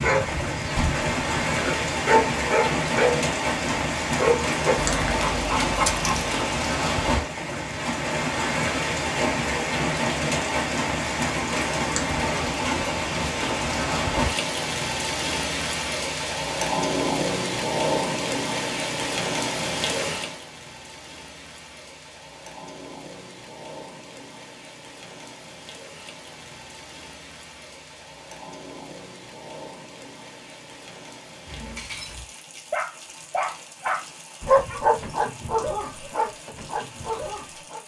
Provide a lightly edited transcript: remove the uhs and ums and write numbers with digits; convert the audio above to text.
(no speech)